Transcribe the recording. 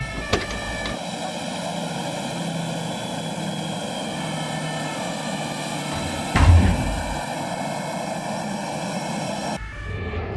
(no speech)